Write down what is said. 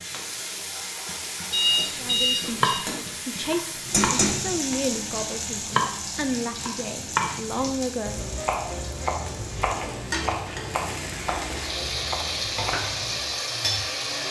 He chased and so nearly gobbled his unlucky day long ago.